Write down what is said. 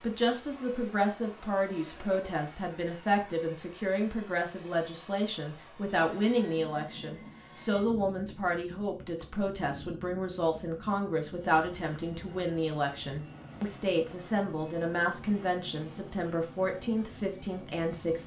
But just as the Progressive Party's protest had been effective in securing progressive legislation without winning the election, so the Woman's Party hoped its protest would bring results in Congress without attempting to win the election. States assembled in a mass convention September 14th, 15th, and 16th.